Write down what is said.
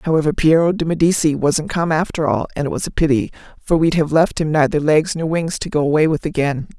However, Piero de' Medici wasn't come after all, and it was a pity, for we'd have left him neither legs nor wings to go away with again.